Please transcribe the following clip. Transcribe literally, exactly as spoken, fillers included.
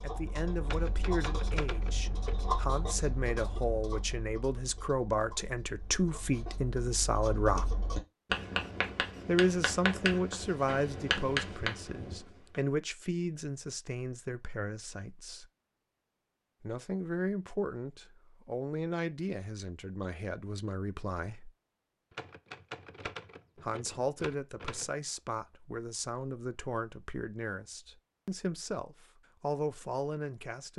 At the end of what appeared an age, Hans had made a hole which enabled his crowbar to enter two feet into the solid rock. There is a something which survives deposed princes, and which feeds and sustains their parasites. Nothing very important, only an idea has entered my head, was my reply. Hans halted at the precise spot where the sound of the torrent appeared nearest. Hans himself, although fallen and cast